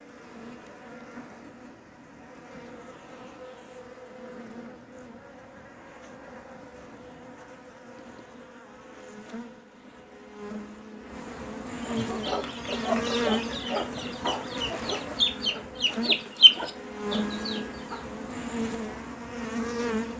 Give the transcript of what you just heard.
(no speech)